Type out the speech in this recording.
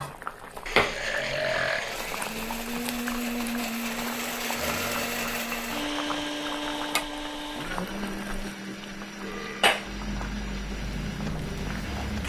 (no speech)